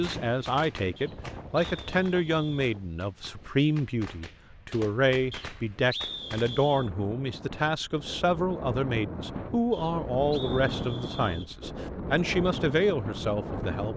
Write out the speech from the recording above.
as I take it, like a tender young maiden of supreme beauty, to array, bedeck, and adorn whom is the task of several other maidens, who are all the rest of the sciences, and she must avail herself of the help